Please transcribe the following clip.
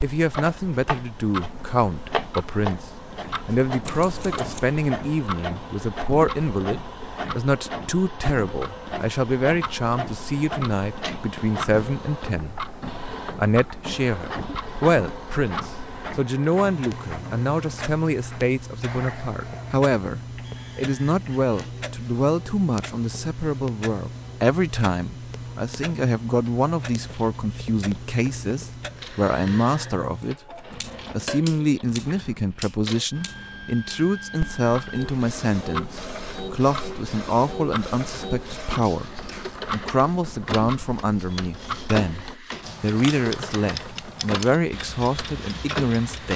If you have nothing better to do, count, or prince, and if the prospect of spending an evening with a poor invalid is not too terrible, I shall be very charmed to see you to night between 7 and 10. ANNETTE SCHERER. Well, prince, so Genoa and Lucca are now just family estates of the Bonapartes. However, it is not well to dwell too much on the separable verb. Every time I think I have got one of these 4 confusing cases, where I am master of it, a seemingly insignificant preposition intrudes itself into my sentence, clothed with an awful and unsuspected power, and crumbles the ground from under me. Then the reader is left in a very exhausted and ignorant state.